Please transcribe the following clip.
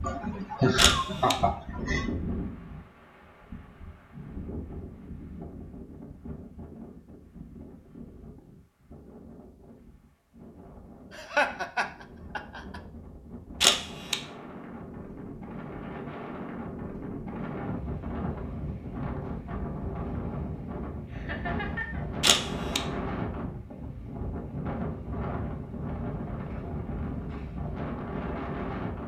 (no speech)